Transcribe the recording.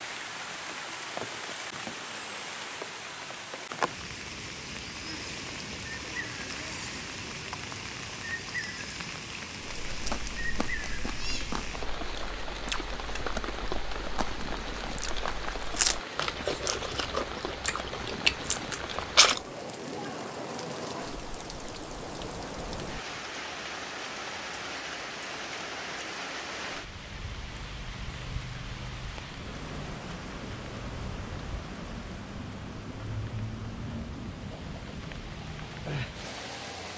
(no speech)